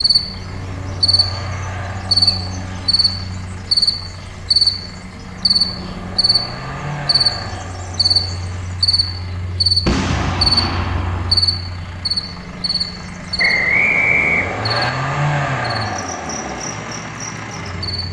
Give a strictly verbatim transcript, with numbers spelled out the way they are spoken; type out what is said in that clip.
(no speech)